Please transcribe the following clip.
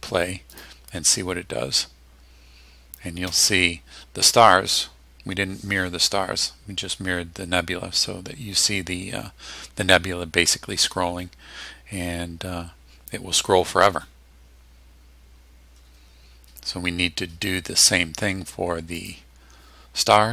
play and see what it does. And you'll see the stars. We didn't mirror the stars, we just mirrored the nebula, so that you see the nebula basically scrolling, and it will scroll forever. So we need to do the same thing for the stars.